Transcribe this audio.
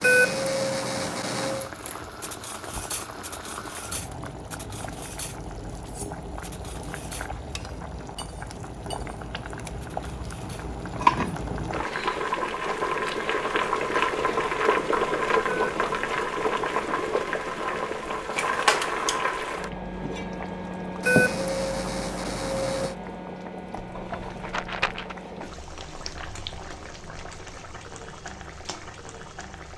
(no speech)